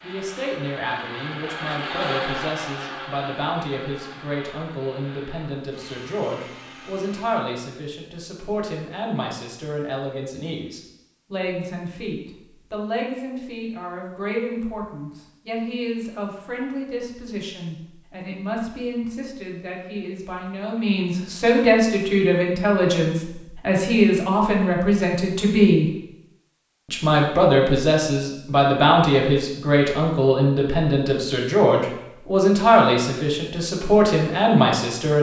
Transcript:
The estate near Athelney, which my brother possesses by the bounty of his great uncle and dependent of Sir George, was entirely sufficient to support him and my sister in elegance and ease. Legs and feet. The legs and feet are of great importance, yet he is of friendly disposition, and it must be insisted that he is by no means so destitute of intelligence as he is often represented to be. Which my brother possesses by the bounty of his great uncle and dependent of Sir George, was entirely sufficient to support him and my sister in